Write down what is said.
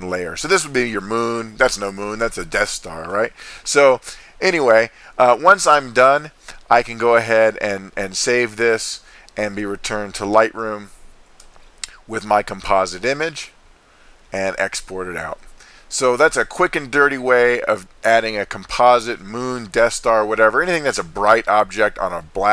layer. So this would be your moon. That's no moon, that's a Death Star, right? So anyway, once I'm done, I can go ahead and save this and be returned to Lightroom with my composite image and export it out. So that's a quick and dirty way of adding a composite moon, Death Star, whatever, anything that's a bright object on a black